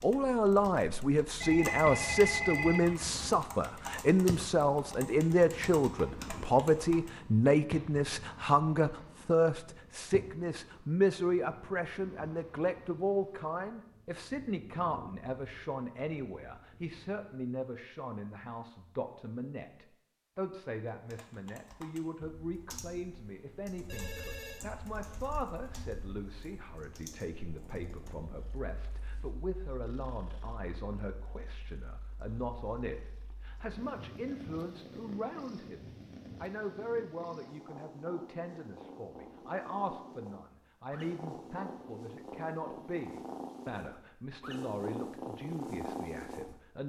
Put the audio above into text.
All our lives we have seen our sister women suffer in themselves and in their children. Poverty, nakedness, hunger, thirst, sickness, misery, oppression and neglect of all kind. If Sidney Carton ever shone anywhere, he certainly never shone in the house of Dr. Manette. Don't say that, Miss Manette, for you would have reclaimed me, if anything could. That's my father, said Lucy, hurriedly taking the paper from her breast, but with her alarmed eyes on her questioner and not on it. Has much influence around him. I know very well that you can have no tenderness for me. I ask for none. I am even thankful that it cannot be. Banner, Mr. Lorry looked dubiously at him, and